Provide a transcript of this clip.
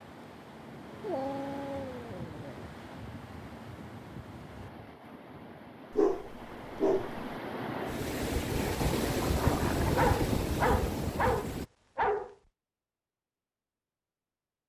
(no speech)